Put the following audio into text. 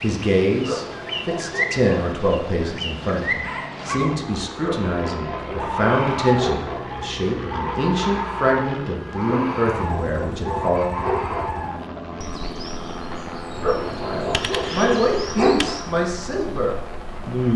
His gaze, fixed 10 or 12 paces in front of him, seemed to be scrutinizing with profound attention the shape of an ancient fragment of blue earthenware which had fallen. My white piece, my silver.